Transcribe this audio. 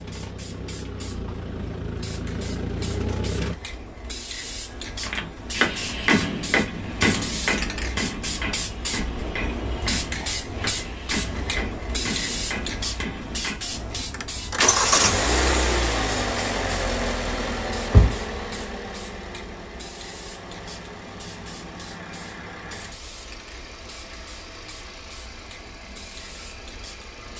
(no speech)